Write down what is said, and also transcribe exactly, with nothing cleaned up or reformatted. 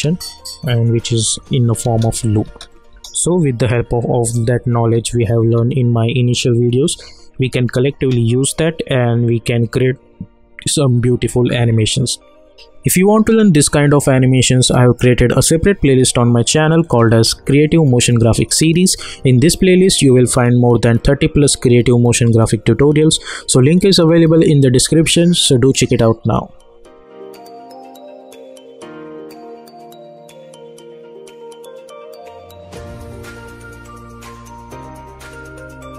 and which is in the form of loop. So with the help of, of that knowledge we have learned in my initial videos, we can collectively use that and we can create some beautiful animations. If you want to learn this kind of animations, I have created a separate playlist on my channel called as Creative Motion Graphics Series. In this playlist you will find more than thirty plus creative motion graphic tutorials, so link is available in the description, so do check it out now.